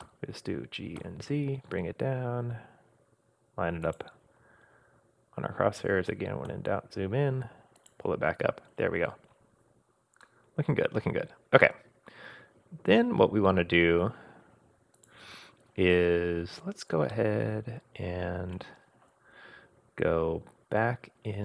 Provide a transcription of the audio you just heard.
We just do G and Z, bring it down, line it up on our crosshairs. Again, when in doubt, zoom in, pull it back up. There we go. Looking good, looking good. Okay. Then what we want to do is let's go ahead and go back in